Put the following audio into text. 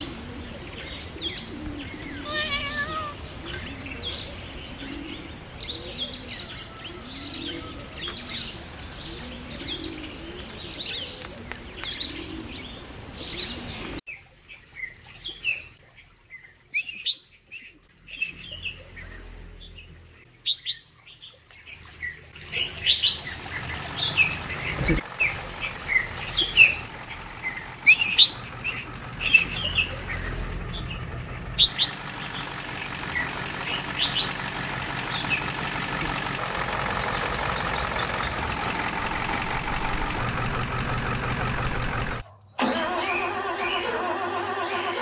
(no speech)